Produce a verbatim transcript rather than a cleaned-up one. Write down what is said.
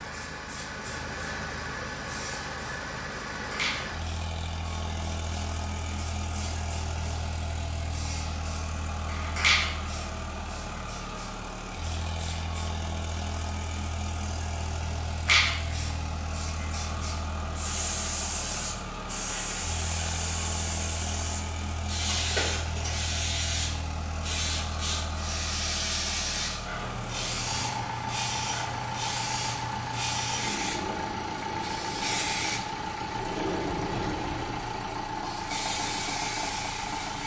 (no speech)